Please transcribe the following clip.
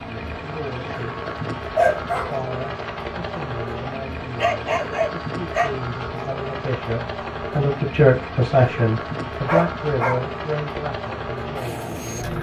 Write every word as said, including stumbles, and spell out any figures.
And of the church procession, the Black River,